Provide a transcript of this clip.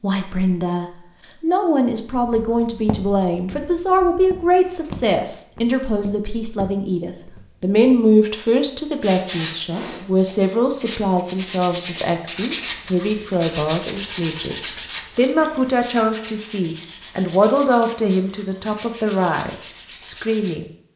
"Why, Brenda, no one is probably going to be to blame, for the bazaar will be a great success," interposed the peace-loving Edith. The men moved first to the blacksmith shop, where several supplied themselves with axes, heavy crowbars, and sledges. Then Maputa chanced to see, and waddled after him to the top of the rise, screaming.